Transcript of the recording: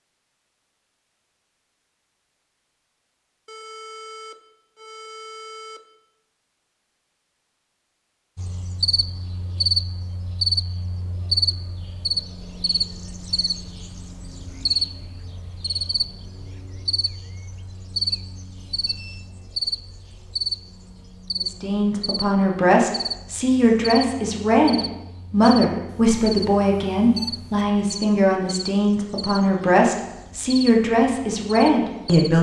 Stained upon her breast, see, your dress is red. Mother, whispered the boy again, laying his finger on the stains upon her breast, see, your dress is red.